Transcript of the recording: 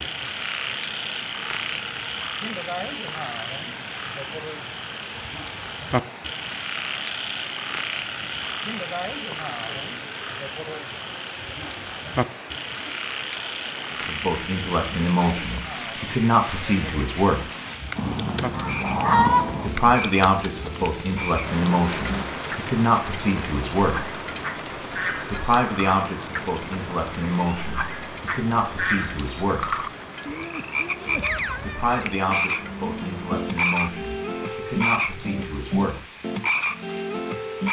Both intellect and emotion. He could not proceed to his work. Deprived of the objects of both intellect and emotion, he could not proceed to his work. Deprived of the objects of both intellect and emotion, he could not proceed to his work. Deprived of the objects of both intellect and emotion, he could not proceed to his work.